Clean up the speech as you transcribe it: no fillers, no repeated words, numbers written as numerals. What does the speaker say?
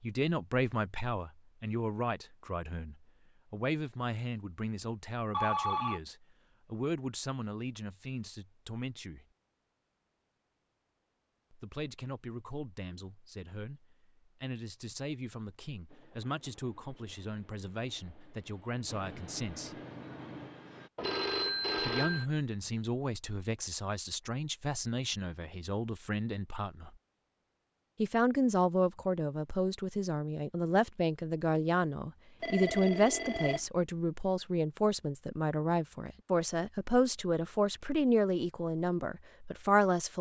"You dare not brave my power, and you are right," cried Herne. "A wave of my hand would bring this old tower about your ears. A word would summon a legion of fiends to torment you." "The pledge cannot be recalled, damsel," said Herne; "and it is to save you from the king, as much as to accomplish his own preservation, that your grandsire consents." But young Herndon seems always to have exercised a strange fascination over his older friend and partner. He found Gonzalvo of Cordova posted with his army on the left bank of the Garigliano, either to invest the place or to repulse reinforcements that might arrive for it. Borsa opposed to it a force pretty nearly equal in number, but far less